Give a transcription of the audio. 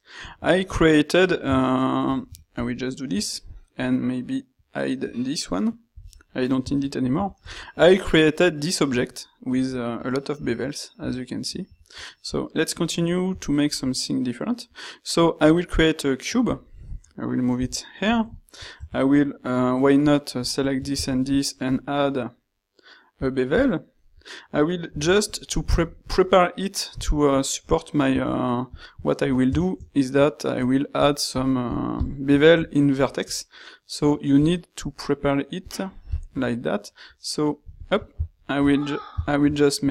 I created, I will just do this, and maybe hide this one. I don't need it anymore. I created this object with a lot of bevels, as you can see. So let's continue to make something different. So I will create a cube. I will move it here. I will, why not select this and add a bevel. I will just to prepare it to support my, what I will do is that I will add some bevel in vertex. So you need to prepare it like that. So up, I will just make